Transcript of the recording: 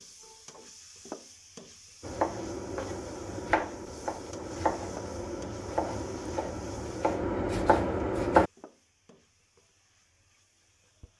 (no speech)